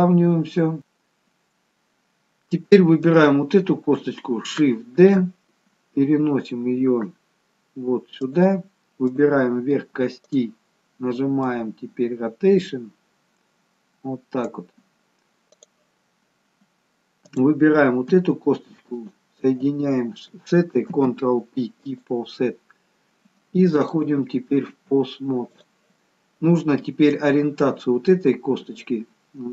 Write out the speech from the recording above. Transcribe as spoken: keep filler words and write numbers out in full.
Сравниваем все. Теперь выбираем вот эту косточку Shift-D, переносим ее вот сюда, выбираем верх кости, нажимаем теперь Rotation, вот так вот. Выбираем вот эту косточку, соединяем с этой, Control-P, Keep Offset, и заходим теперь в Pose Mode. Нужно теперь ориентацию вот этой косточки